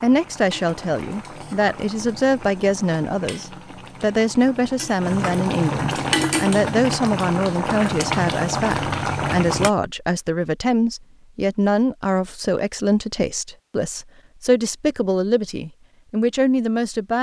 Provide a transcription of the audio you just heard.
And next I shall tell you that it is observed by Gesner and others that there is no better salmon than in England, and that though some of our northern counties have as fat and as large as the River Thames, yet none are of so excellent a taste, so despicable a liberty, in which only the most abandoned